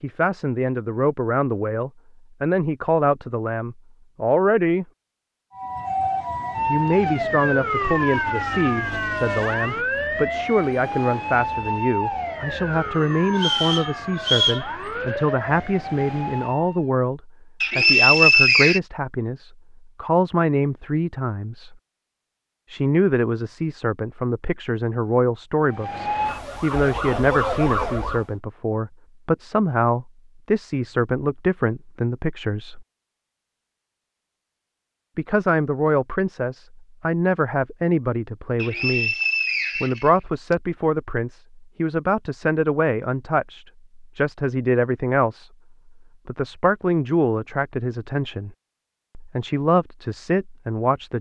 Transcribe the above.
He fastened the end of the rope around the whale, and then he called out to the lamb, "All ready." "You may be strong enough to pull me into the sea," said the lamb, "but surely I can run faster than you. I shall have to remain in the form of a sea serpent until the happiest maiden in all the world, at the hour of her greatest happiness, calls my name 3 times. She knew that it was a sea serpent from the pictures in her royal storybooks, even though she had never seen a sea serpent before. But somehow, this sea serpent looked different than the pictures. Because I am the royal princess, I never have anybody to play with me. When the broth was set before the prince, he was about to send it away untouched, just as he did everything else. But the sparkling jewel attracted his attention, and she loved to sit and watch the